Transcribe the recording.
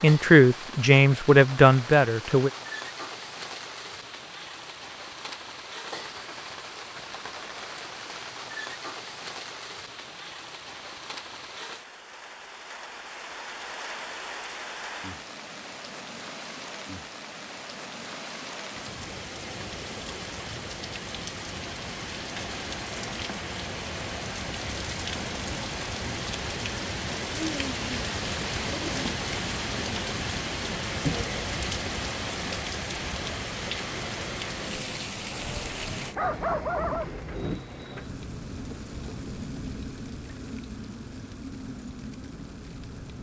In truth, James would have done better to